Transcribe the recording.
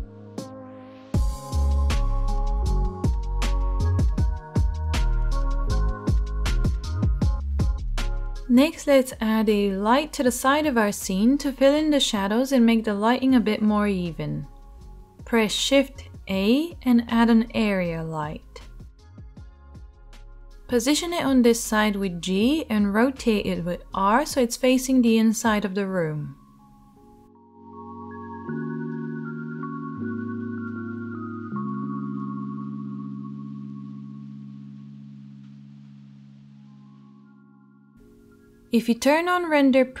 Next, let's add a light to the side of our scene to fill in the shadows and make the lighting a bit more even. Press Shift A and add an area light. Position it on this side with G and rotate it with R so it's facing the inside of the room. If you turn on Render